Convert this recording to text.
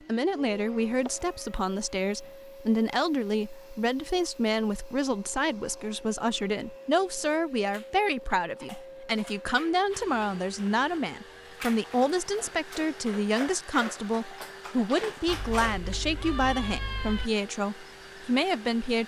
A minute later, we heard steps upon the stairs, and an elderly, red-faced man with grizzled side whiskers was ushered in. "No, sir, we are very proud of you, and if you come down tomorrow, there's not a man, from the oldest inspector to the youngest constable, who wouldn't be glad to shake you by the hand." From Pietro. He may have been Pietro